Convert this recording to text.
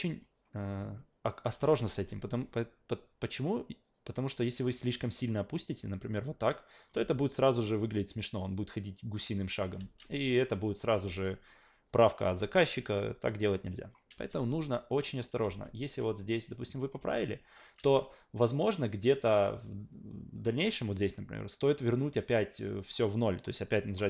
очень осторожно с этим. Почему? Потому что если вы слишком сильно опустите, например, вот так, то это будет сразу же выглядеть смешно. Он будет ходить гусиным шагом. И это будет сразу же правка от заказчика. Так делать нельзя. Поэтому нужно очень осторожно. Если вот здесь, допустим, вы поправили, то, возможно, где-то в дальнейшем, вот здесь, например, стоит вернуть опять все в ноль. То есть опять нажать